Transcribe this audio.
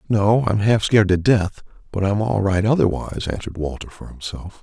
"No, I'm half scared to death, but I'm all right otherwise," answered Walter for himself.